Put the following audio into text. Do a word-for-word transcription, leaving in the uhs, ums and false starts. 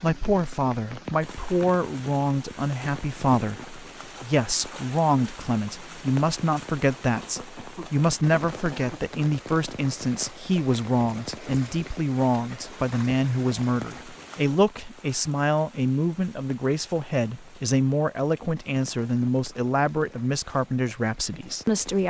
My poor father, my poor, wronged, unhappy father. Yes, wronged, Clement. You must not forget that. You must never forget that in the first instance he was wronged, and deeply wronged, by the man who was murdered. A look, a smile, a movement of the graceful head is a more eloquent answer than the most elaborate of Miss Carpenter's rhapsodies. Mystery